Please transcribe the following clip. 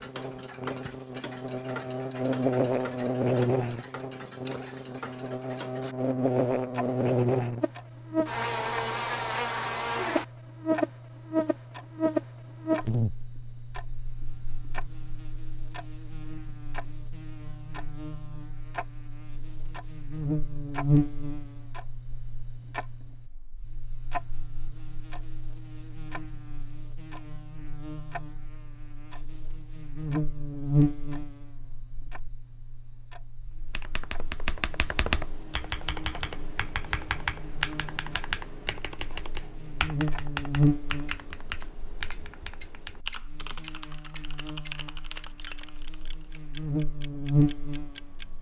(no speech)